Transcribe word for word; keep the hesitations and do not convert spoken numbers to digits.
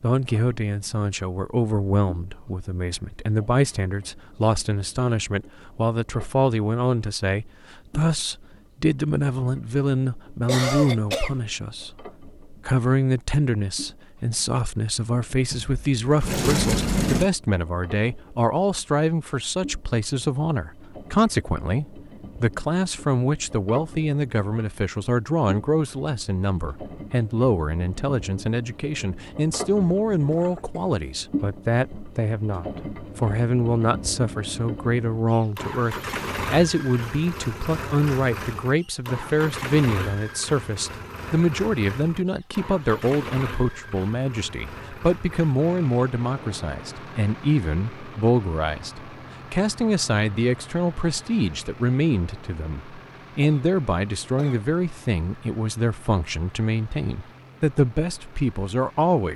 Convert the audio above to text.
Don Quixote and Sancho were overwhelmed with amazement, and the bystanders lost in astonishment, while the Trifaldi went on to say, "Thus did the malevolent villain Malambruno punish us, covering the tenderness and softness of our faces with these rough bristles." The best men of our day are all striving for such places of honor. Consequently, the class from which the wealthy and the government officials are drawn grows less in number, and lower in intelligence and education, and still more in moral qualities. But that they have not, for heaven will not suffer so great a wrong to earth, as it would be to pluck unripe the grapes of the fairest vineyard on its surface. The majority of them do not keep up their old unapproachable majesty, but become more and more democratized, and even vulgarized, casting aside the external prestige that remained to them, and thereby destroying the very thing it was their function to maintain. That the best peoples are always